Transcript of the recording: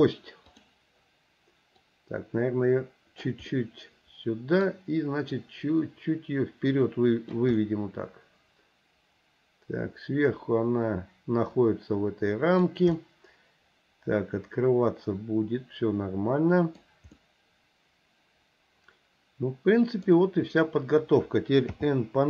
Кость. Так, наверное, ее чуть-чуть сюда и, значит, чуть-чуть ее вперед выведем вот так. Так, сверху она находится в этой рамке. Так, открываться будет, все нормально. Ну, в принципе, вот и вся подготовка. Теперь N